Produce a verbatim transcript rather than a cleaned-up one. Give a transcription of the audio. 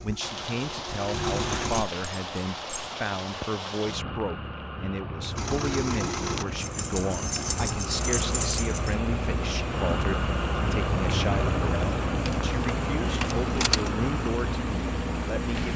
When she came to tell how her father had been found, her voice broke, and it was fully a minute before she could go on. "I can scarcely see a friendly face," she faltered, taking a shy look around. She refused to open her room door to me. "Let me get